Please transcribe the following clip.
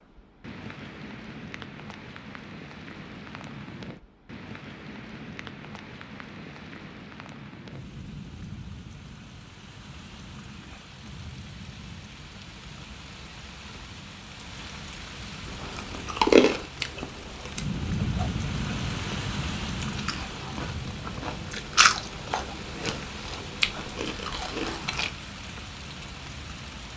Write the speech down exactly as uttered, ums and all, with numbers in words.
(no speech)